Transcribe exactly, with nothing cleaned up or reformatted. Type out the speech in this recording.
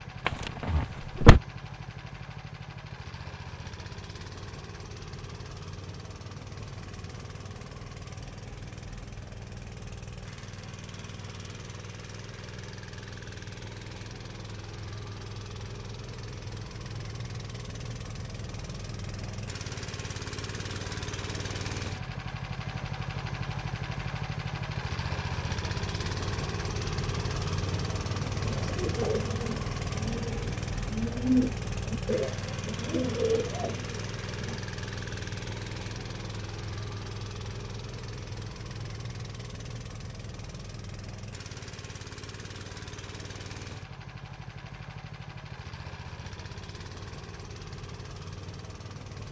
(no speech)